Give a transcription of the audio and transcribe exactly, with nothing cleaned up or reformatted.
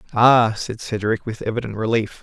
Ah, said Cedric with evident relief.